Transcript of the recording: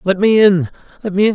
Let me in! Let me in!